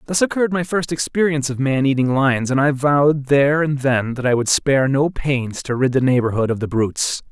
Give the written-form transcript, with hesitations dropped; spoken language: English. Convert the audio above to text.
Thus occurred my first experience of man-eating lions, and I vowed there and then that I would spare no pains to rid the neighborhood of the brutes.